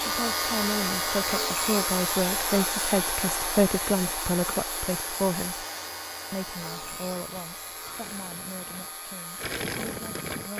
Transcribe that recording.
As I came on and took up the poor boy's work, raised his head to cast a furtive glance upon a crotch placed before him, making laugh all at once. That man murdered not king.